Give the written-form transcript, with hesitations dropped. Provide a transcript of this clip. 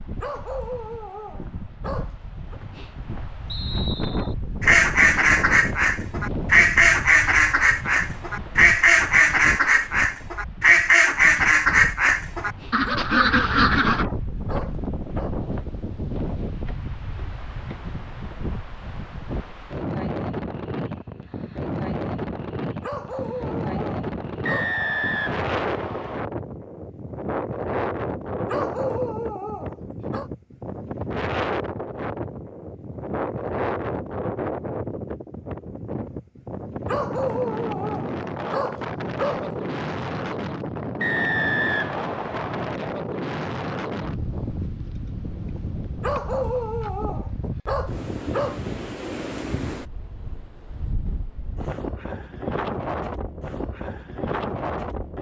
(no speech)